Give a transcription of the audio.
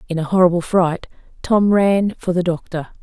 In a horrible fright, Tom ran for the doctor.